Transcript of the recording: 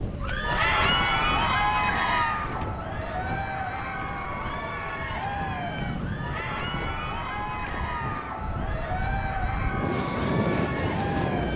(no speech)